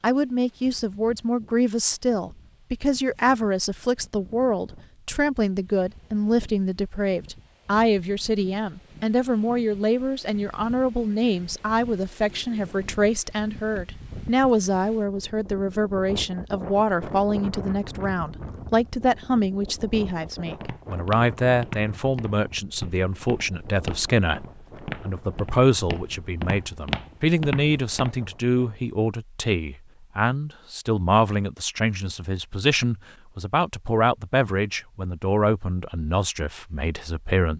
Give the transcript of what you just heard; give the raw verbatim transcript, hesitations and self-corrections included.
I would make use of words more grievous still, because your avarice afflicts the world, trampling the good and lifting the depraved. I of your city am, and evermore your labors and your honorable names I with affection have retraced and heard. Now was I where was heard the reverberation of water falling into the next round, like to that humming which the beehives make. When arrived there, they informed the merchants of the unfortunate death of Skinner, and of the proposal which had been made to them. Feeling the need of something to do, he ordered tea, and, still marvelling at the strangeness of his position, was about to pour out the beverage when the door opened and Nozdrev made his appearance.